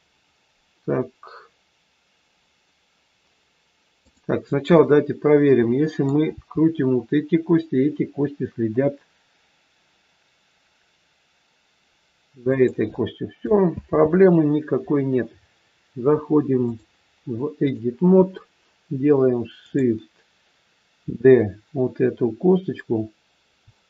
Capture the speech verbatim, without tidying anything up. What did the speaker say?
Так. Так, сначала давайте проверим. Если мы крутим вот эти кости, эти кости следят за этой костью. Все, проблемы никакой нет. Заходим в Edit Mode, делаем Shift D, вот эту косточку